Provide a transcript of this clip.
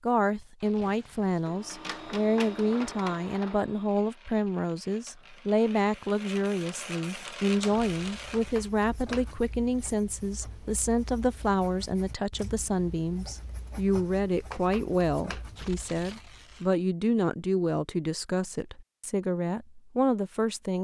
Garth, in white flannels, wearing a green tie and a buttonhole of primroses, lay back luxuriously, enjoying, with his rapidly quickening senses, the scent of the flowers and the touch of the sunbeams. "You read it quite well," he said, "but you do not do well to discuss it." Cigarette. One of the first things